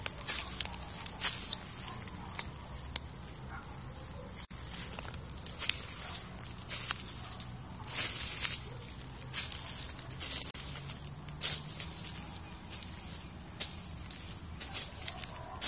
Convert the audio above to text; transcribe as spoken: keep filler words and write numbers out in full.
(no speech)